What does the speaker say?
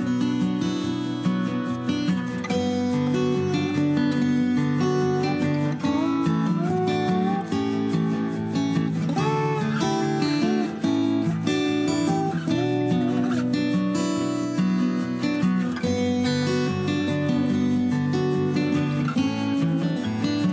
(no speech)